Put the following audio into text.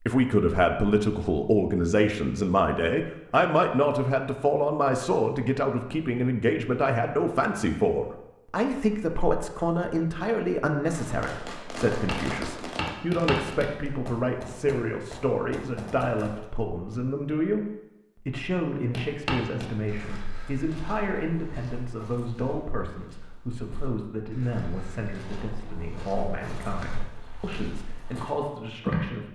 If we could have had political organizations in my day, I might not have had to fall on my sword to get out of keeping an engagement I had no fancy for. I think the Poets' Corner entirely unnecessary, said Confucius. You don't expect people to write serial stories and dialect poems in them, do you? It showed, in Shakespeare's estimation, his entire independence of those dull persons who supposed that in them was centered the destiny of all mankind. And caused the destruction of